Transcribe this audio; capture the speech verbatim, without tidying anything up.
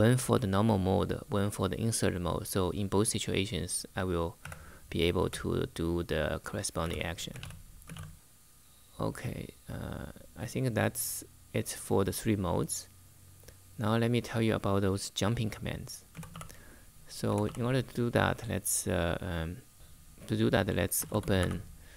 one for the normal mode, one for the insert mode. So in both situations, I will be able to do the corresponding action. Okay, uh, I think that's it for the three modes. Now let me tell you about those jumping commands. So in order to do that, let's uh, um, to do that, let's open